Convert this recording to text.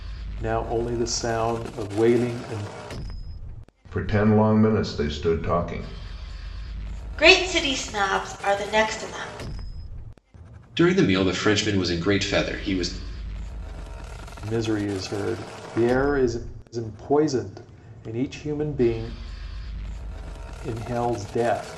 Now only the sound of wailing and... For 10 long minutes they stood talking. Great city snobs are the next to them. During the meal, the Frenchman was in great feather. He was... Misery is heard. The air is poisoned, and each human being inhales death.